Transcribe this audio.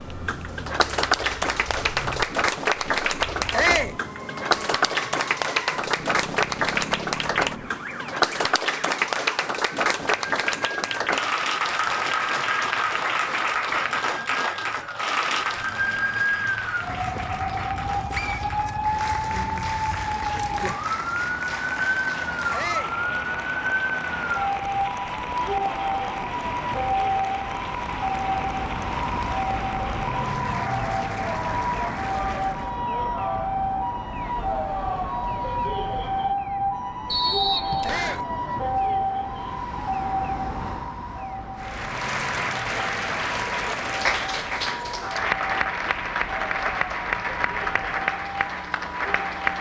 (no speech)